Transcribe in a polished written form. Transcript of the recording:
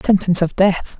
sentence of death.